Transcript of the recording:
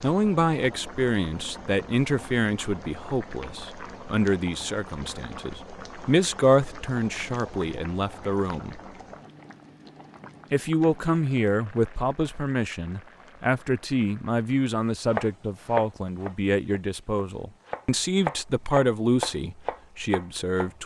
Knowing by experience that interference would be hopeless under these circumstances, Miss Garth turned sharply and left the room. If you will come here, with Papa's permission, after tea, my views on the subject of Falkland will be at your disposal. Conceived the part of Lucy, she observed,